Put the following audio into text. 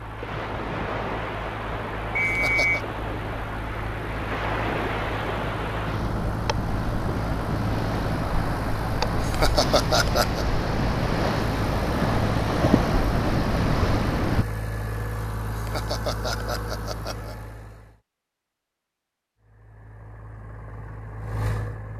(no speech)